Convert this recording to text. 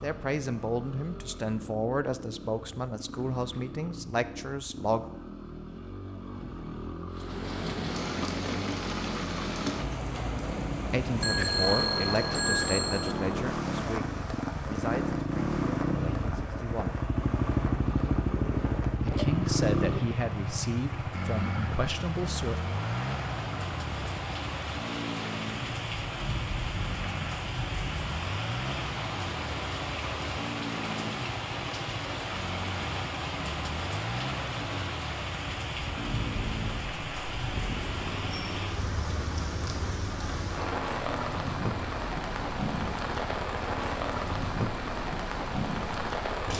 Their praise emboldened him to stand forward as the spokesman at schoolhouse meetings, lectures, log. In 1844, elected to state legislature in Sweden, resides in Springfield until 1861. The king said that he had received from unquestionable sources